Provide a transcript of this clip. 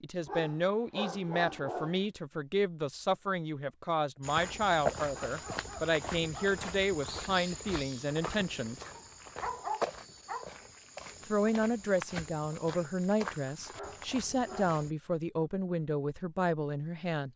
It has been no easy matter for me to forgive the suffering you have caused my child, Arthur, but I came here today with kind feelings and intentions." Throwing on a dressing gown over her nightdress, she sat down before the open window with her Bible in her hand.